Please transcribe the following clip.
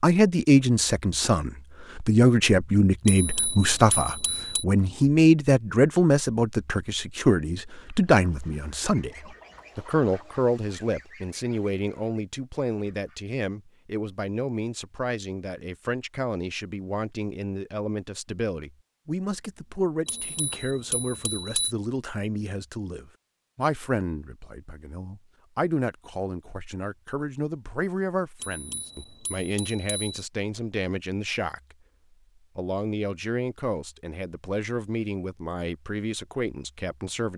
I had the agent's second son, the younger chap you nicknamed Mustafa, when he made that dreadful mess about the Turkish securities, to dine with me on Sunday. The colonel curled his lip, insinuating only too plainly that to him it was by no means surprising that a French colony should be wanting in the element of stability. We must get the poor wretch taken care of somewhere for the rest of the little time he has to live. My friend, replied Paganello, I do not call in question our courage nor the bravery of our friends. My engine having sustained some damage in the shock along the Algerian coast, and had the pleasure of meeting with my previous acquaintance, Captain Servadac,